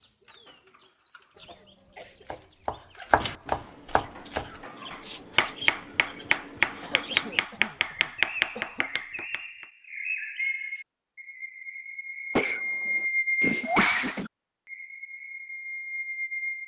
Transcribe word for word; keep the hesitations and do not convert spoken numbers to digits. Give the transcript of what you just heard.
(no speech)